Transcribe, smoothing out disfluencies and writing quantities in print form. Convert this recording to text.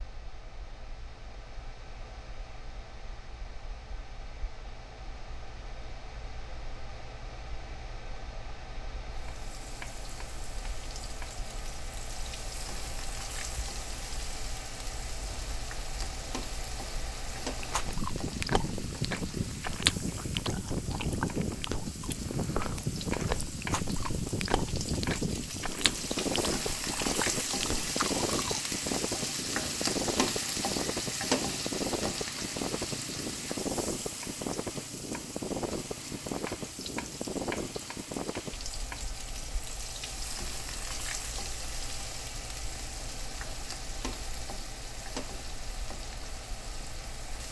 (no speech)